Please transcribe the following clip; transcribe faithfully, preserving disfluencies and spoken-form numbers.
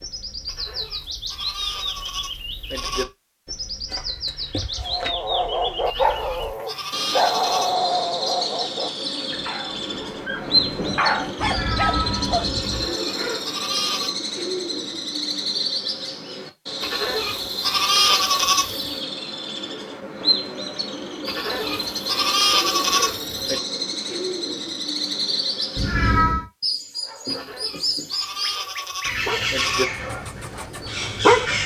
Let's go.